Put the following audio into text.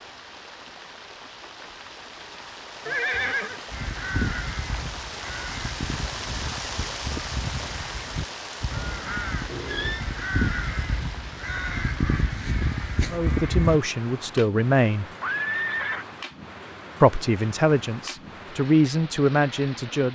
That emotion would still remain. Property of intelligence, to reason, to imagine, to judge,